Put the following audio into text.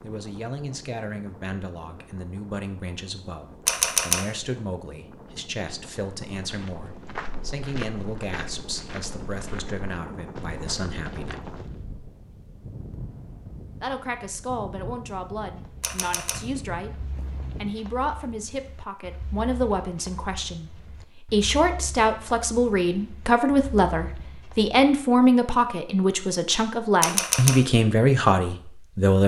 There was a yelling and scattering of Bandalog in the new budding branches above, and there stood Mowgli, his chest filled to answer more, sinking in little gasps as the breath was driven out of it by this unhappy now. That'll crack a skull, but it won't draw blood. Not if it's used right. And he brought from his hip pocket one of the weapons in question. A short, stout, flexible reed, covered with leather, the end forming a pocket in which was a chunk of lead. He became very haughty, though